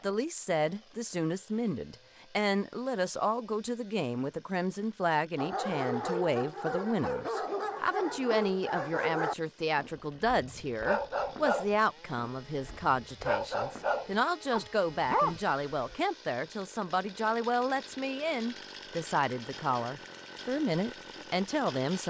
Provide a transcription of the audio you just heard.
The least said, the soonest mended. And let us all go to the game with a crimson flag in each hand to wave for the winners. Haven't you any of your amateur theatrical duds here? Was the outcome of his cogitations. Then I'll just go back and jolly well camp there till somebody jolly well lets me in, decided the caller. For a minute, and tell them